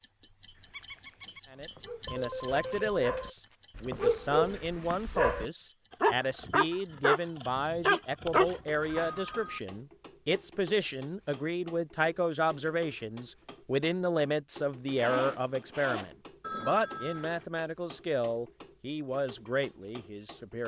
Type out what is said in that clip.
planet in a selected ellipse with the sun in one focus at a speed given by the equable area description, its position agreed with Tycho's observations within the limits of the error of experiment. But in mathematical skill, he was greatly his superior.